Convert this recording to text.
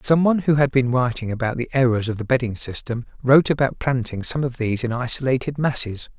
Someone who had been writing about the errors of the bedding system wrote about planting some of these in isolated masses.